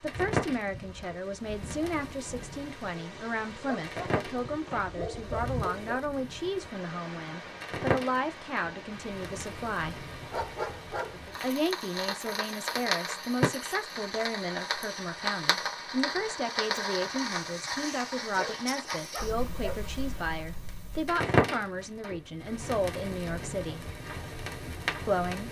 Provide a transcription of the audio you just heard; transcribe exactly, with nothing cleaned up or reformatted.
The first American cheddar was made soon after sixteen twenty around Plymouth by Pilgrim Fathers who brought along not only cheese from the homeland, but a live cow to continue the supply. A Yankee named Sylvanus Ferris, the most successful dairyman of Herkimer County, in the first decades of the eighteen hundreds teamed up with Robert Nesbitt, the old Quaker cheese buyer. They bought from farmers in the region and sold in New York City. Flowing,